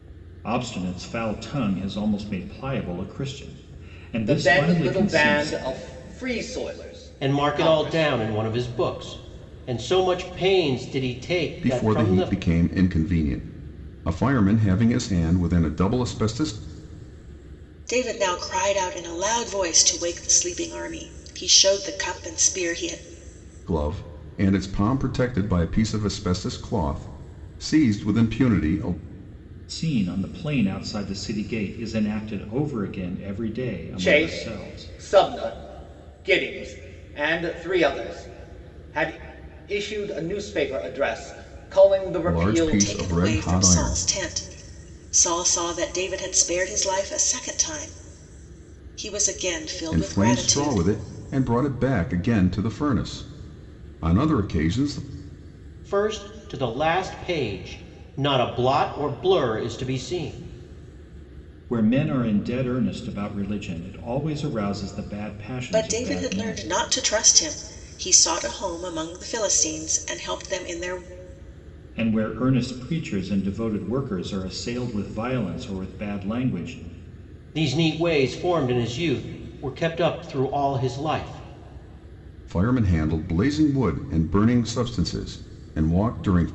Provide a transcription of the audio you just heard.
Obstinate's foul tongue has almost made Pliable a Christian. And this finally little band of free soilers. And mark it all down in one of his books. And so much pains did he take before the heat became inconvenient. A fireman having his hand within a double asbestos. David now cried out in a loud voice to wake the sleeping army. He showed the cup and spear he had glove, and its palm protected by a piece of asbestos cloth, seized with impunity. Scene on the plain outside the city gate is enacted over again every day among Chase, the cells. Sumner, Giddings, and 3 others had issued a newspaper address calling the repeal taken away from Saul's tent. Saul saw that David had spared his life a second time. He was again filled with gratitude. And flamed straw with it and brought it back again to the furnace. On other occasions, first to the last page, not a blot or blur is to be seen. Where men are in dead earnest about religion, it always arouses the bad passions. But David had learned not to trust him. He sought a home among the Philistines and helped them in their... And where earnest preachers and devoted workers are assailed with violence or with bad language. These neat ways formed in his youth were kept up through all his life. Firemen handled blazing wood and burning substances, and walked during